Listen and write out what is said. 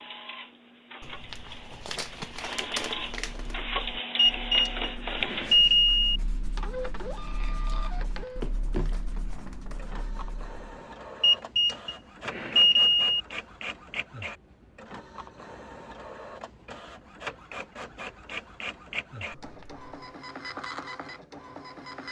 (no speech)